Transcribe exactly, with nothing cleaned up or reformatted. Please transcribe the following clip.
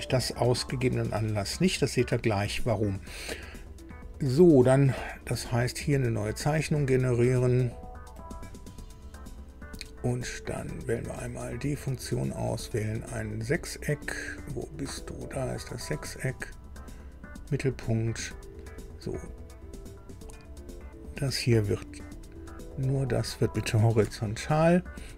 das ausgegebenen Anlass nicht. Das seht ihr gleich, warum. So, dann, das heißt, hier eine neue Zeichnung generieren. Und dann wählen wir einmal die Funktion aus, wählen ein Sechseck. Wo bist du? Da ist das Sechseck. Mittelpunkt. So. Das hier wird, nur das wird bitte horizontal.